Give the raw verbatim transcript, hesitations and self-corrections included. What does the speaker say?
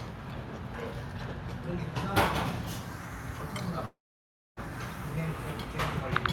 (no speech)